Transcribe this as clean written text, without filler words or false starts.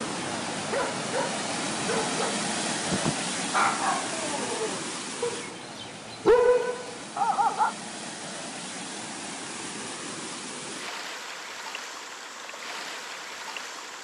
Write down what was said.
(no speech)